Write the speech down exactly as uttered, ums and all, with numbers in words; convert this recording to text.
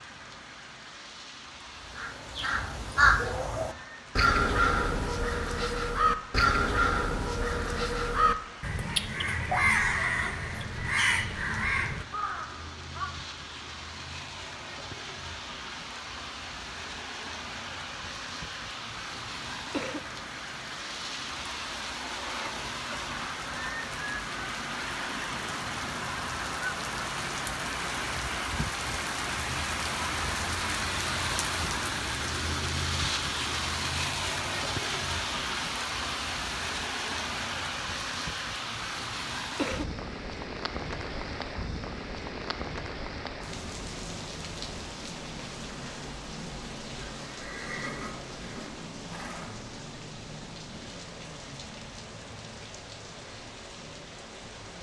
(no speech)